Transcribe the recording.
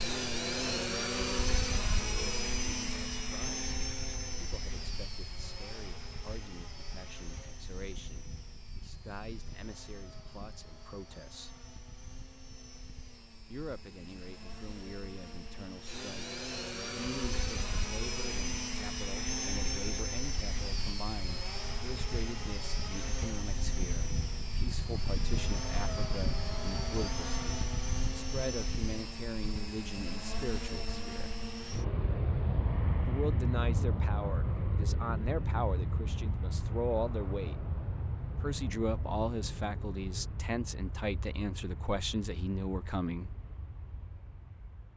Surprise. People had expected a scary argument with National Exoneration, disguised emissaries' plots and protests. Europe, at any rate, had grown weary of internal strife. News first of labor and capital combined illustrated this in the economic sphere, the peaceful partition of Africa in the political sphere, the spread of humanitarian religion in the spiritual sphere. The world denies their power. It is on their power that Christians must throw all their weight. Percy drew up all his faculties tense and tight to answer the questions that he knew were coming.